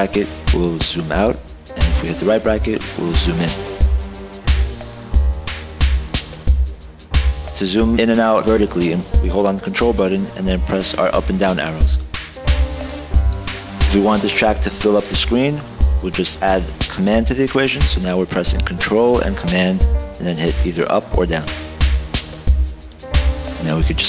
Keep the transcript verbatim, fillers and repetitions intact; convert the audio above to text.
bracket, we'll zoom out, and if we hit the right bracket, we'll zoom in. To zoom in and out vertically, we hold on the control button and then press our up and down arrows. If we want this track to fill up the screen, we'll just add command to the equation, so now we're pressing control and command and then hit either up or down. Now we could just